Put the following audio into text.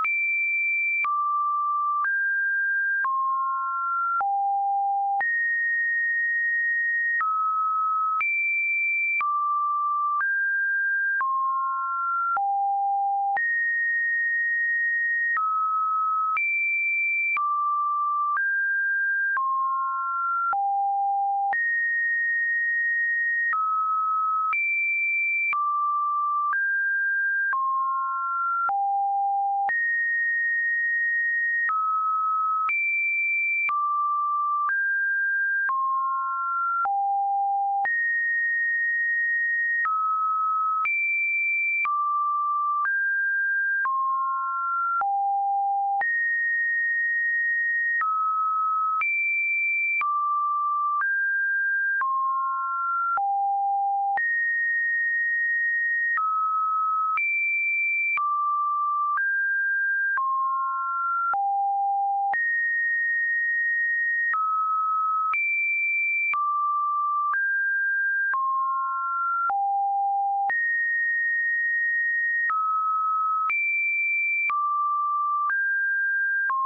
(no speech)